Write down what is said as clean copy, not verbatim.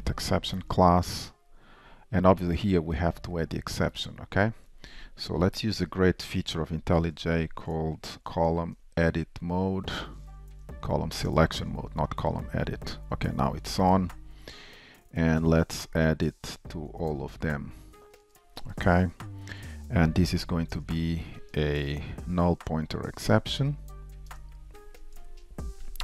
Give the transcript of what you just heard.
exception class, and obviously here we have to add the exception. Okay, so let's use a great feature of IntelliJ called column edit mode, column selection mode, not column edit. Okay, now it's on, and let's add it to all of them. Okay, and this is going to be a null pointer exception.